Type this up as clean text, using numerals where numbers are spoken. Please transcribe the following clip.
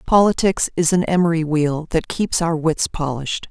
Politics is an emery wheel that keeps our wits polished.